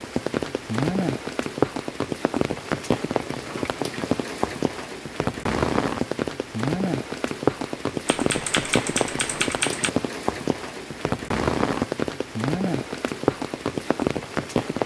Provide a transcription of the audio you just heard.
Mana? Mana? Mana?